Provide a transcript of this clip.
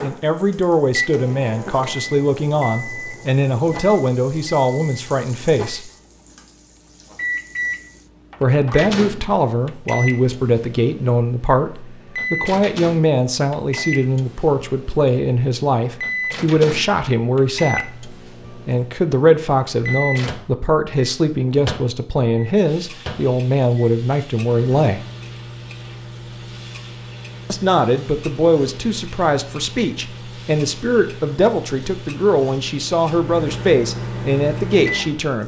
In every doorway stood a man cautiously looking on, and in a hotel window he saw a woman's frightened face. For had Bad Rufe Tolliver, while he whispered at the gate, known the part, the quiet young man silently seated in the porch would play in his life, he would have shot him where he sat. And could the Red Fox have known the part his sleeping guest was to play in his, the old man would have knifed him where he lay. Nodded, but the boy was too surprised for speech, and the spirit of deviltry took the girl when she saw her brother's face, and at the gate she turned.